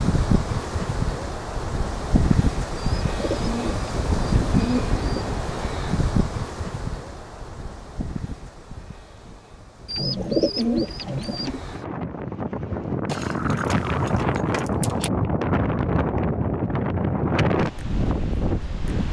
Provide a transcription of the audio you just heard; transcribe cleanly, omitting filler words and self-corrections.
(no speech)